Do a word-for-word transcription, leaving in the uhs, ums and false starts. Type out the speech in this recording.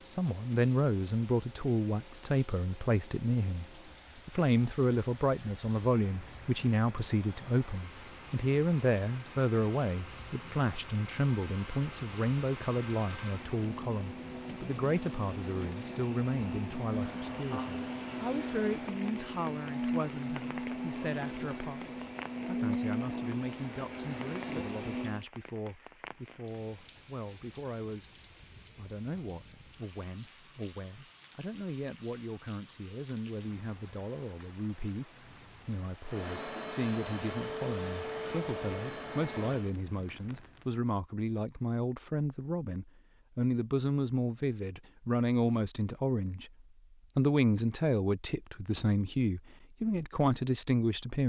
Someone then rose and brought a tall wax taper and placed it near him. The flame threw a little brightness on the volume, which he now proceeded to open, and here and there, further away, it flashed and trembled in points of rainbow-coloured light on a tall column, but the greater part of the room still remained in twilight obscurity. "I was very intolerant, wasn't I?" he said after a pause. "I fancy I must have been making ducks and drakes of a lot of cash before, before, well, before I was, I don't know what, or when, or where. I don't know yet what your currency is, and whether you have the dollar or the rupee." Here I paused, seeing that he did not follow me. Twinklefellow, most lively in his motions, was remarkably like my old friend the robin, only the bosom was more vivid, running almost into orange, and the wings and tail were tipped with the same hue, giving it quite a distinguished appearance.